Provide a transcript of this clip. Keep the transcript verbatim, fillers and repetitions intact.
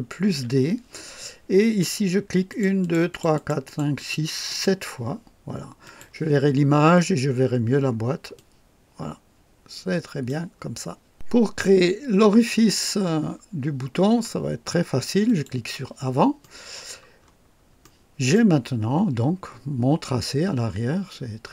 plus D. Et ici, je clique une, deux, trois, quatre, cinq, six, sept fois. Voilà. Je verrai l'image et je verrai mieux la boîte. Voilà. C'est très bien comme ça. Pour créer l'orifice du bouton, ça va être très facile. Je clique sur avant. J'ai maintenant donc mon tracé à l'arrière. C'est très